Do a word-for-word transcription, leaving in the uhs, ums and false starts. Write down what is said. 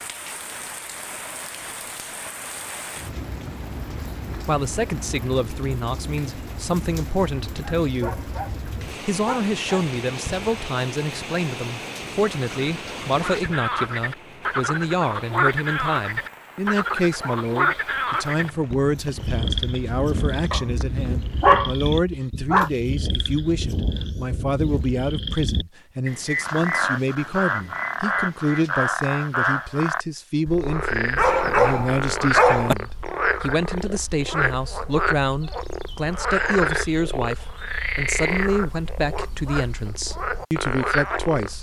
while the second signal of three knocks means something important to tell you. His Honor has shown me them several times and explained them. Fortunately, Marfa Ignatyevna was in the yard and heard him in time. In that case, my lord, the time for words has passed and the hour for action is at hand. My lord, in three days, if you wish it, my father will be out of prison, and in six months you may be pardoned. He concluded by saying that he placed his feeble influence at Her Majesty's command. He went into the station house, looked round, glanced at the overseer's wife, and suddenly went back to the entrance. You to reflect twice.